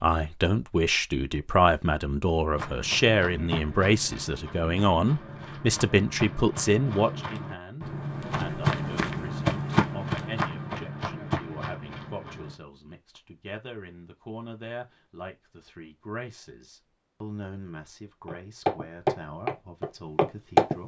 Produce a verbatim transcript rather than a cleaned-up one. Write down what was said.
I don't wish to deprive Madame Dor of her share in the embraces that are going on," Mister Bintrey puts in, watch in hand, "and I don't presume to offer any objection to your having got yourselves mixed together in the corner there, like the Three Graces." Well-known massive grey square tower of its old cathedral.